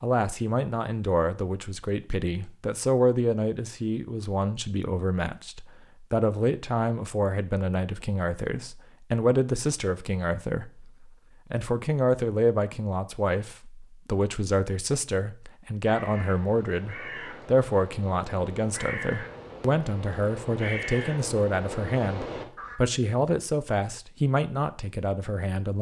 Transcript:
Alas, he might not endure, the which was great pity, that so worthy a knight as he was one should be overmatched. That of late time afore had been a knight of King Arthur's, and wedded the sister of King Arthur. And for King Arthur lay by King Lot's wife, the which was Arthur's sister, and gat on her Mordred. Therefore King Lot held against Arthur. He went unto her for to have taken the sword out of her hand, but she held it so fast he might not take it out of her hand